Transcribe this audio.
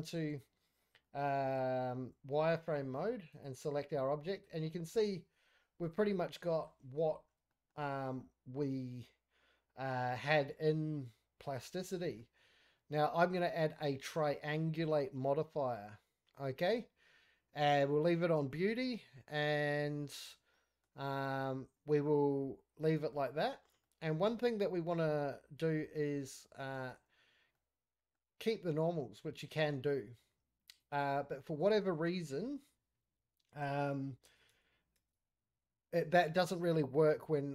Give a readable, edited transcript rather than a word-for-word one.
to wireframe mode and select our object, and you can see we've pretty much got what we had in plasticity. Now I'm going to add a triangulate modifier, okay, and we'll leave it on beauty, and we will leave it like that. And one thing that we want to do is keep the normals, which you can do. But for whatever reason, that doesn't really work when